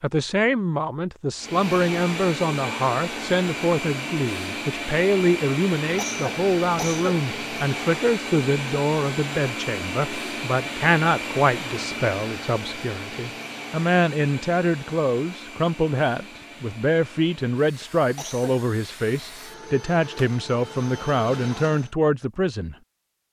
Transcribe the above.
At the same moment the slumbering embers on the hearth send forth a gleam which palely illuminates the whole outer room, and flickers through the door of the bedchamber, but cannot quite dispel its obscurity. A man in tattered clothes, crumpled hat, with bare feet and red stripes all over his face, detached himself from the crowd and turned towards the prison.